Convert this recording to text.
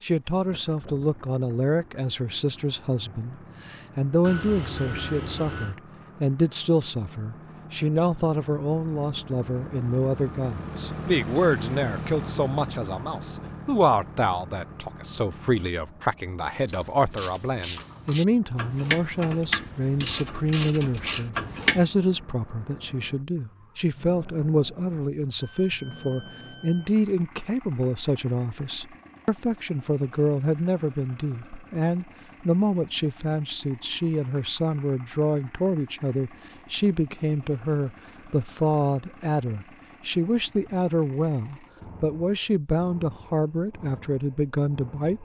She had taught herself to look on Alaric as her sister's husband, and though in doing so she had suffered, and did still suffer, she now thought of her own lost lover in no other guise. Big words ne'er killed so much as a mouse. Who art thou that talkest so freely of cracking the head of Arthur à Bland? In the meantime, the Marchioness reigned supreme in the nursery, as it is proper that she should do. She felt and was utterly insufficient for, indeed incapable of such an office. Her affection for the girl had never been deep, and the moment she fancied she and her son were drawing toward each other, she became to her the thawed adder. She wished the adder well, but was she bound to harbor it after it had begun to bite?